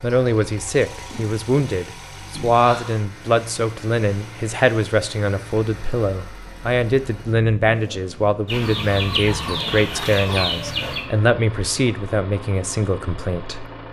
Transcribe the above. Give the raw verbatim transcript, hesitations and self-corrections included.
Not only was he sick, he was wounded. Swathed in blood-soaked linen, his head was resting on a folded pillow. I undid the linen bandages while the wounded man gazed with great staring eyes, and let me proceed without making a single complaint.